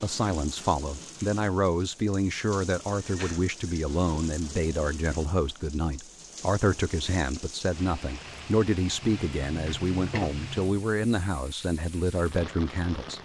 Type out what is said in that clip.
A silence followed. Then I rose, feeling sure that Arthur would wish to be alone, and bade our gentle host good night. Arthur took his hand but said nothing, nor did he speak again as we went home till we were in the house and had lit our bedroom candles.